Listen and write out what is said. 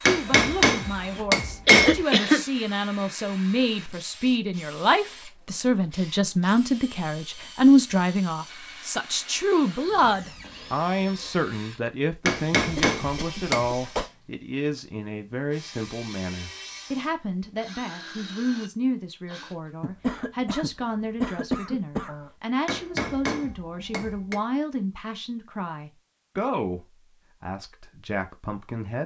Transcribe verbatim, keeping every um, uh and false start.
But look at my horse! Did you ever see an animal so made for speed in your life?" The servant had just mounted the carriage and was driving off. "Such true blood!" "I am certain that if the thing can be accomplished at all, it is in a very simple manner." It happened that Beth, whose room was near this rear corridor, had just gone there to dress for dinner, and as she was closing her door she heard a wild, impassioned cry. "Go?" asked Jack Pumpkinhead.